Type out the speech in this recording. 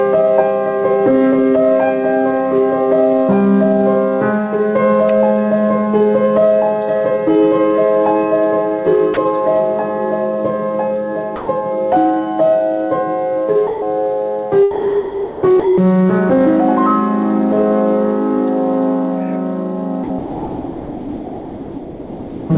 (no speech)